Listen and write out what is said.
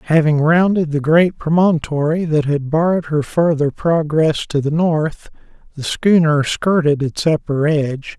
Having rounded the great promontory that had barred her further progress to the north, the schooner skirted its upper edge,